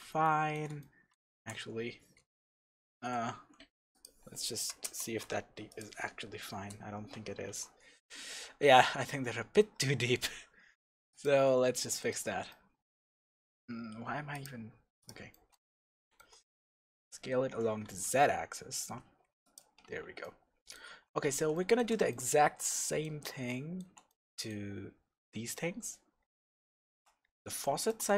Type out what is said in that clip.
fine. Actually, let's just see if that deep is actually fine. I don't think it is. Yeah, I think they're a bit too deep. So let's just fix that. Why am I even... Okay. Scale it along the z-axis. There we go. Okay, so we're gonna do the exact same thing to these things. The faucets, I